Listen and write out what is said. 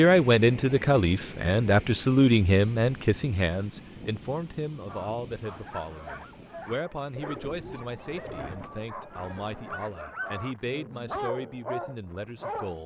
Here I went into the Caliph, and after saluting him and kissing hands, informed him of all that had befallen me. Whereupon he rejoiced in my safety and thanked Almighty Allah, and he bade my story be written in letters of gold.